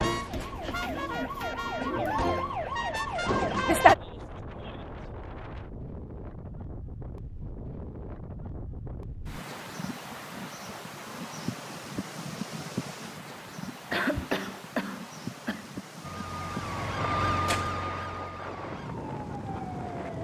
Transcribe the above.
(no speech)